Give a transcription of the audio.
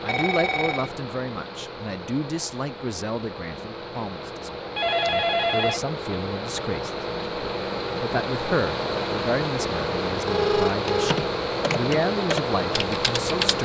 I do like Lord Lufton very much, and I do dislike Griselda Grantham almost as much." There was some feeling of disgrace this morning, but that with her, regarding Miss Martle, there was neither pride nor shame. The realities of life had become so stern